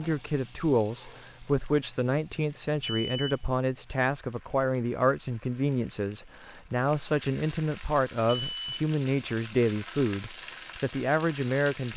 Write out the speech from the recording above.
Your kit of tools with which the 19th century entered upon its task of acquiring the arts and conveniences, now such an intimate part of human nature's daily food, that the average American